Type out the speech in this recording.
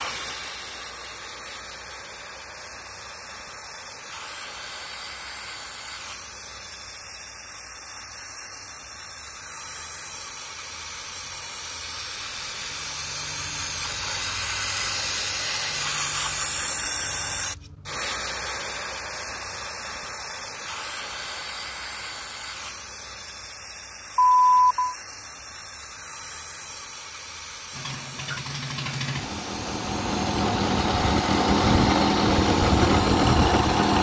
(no speech)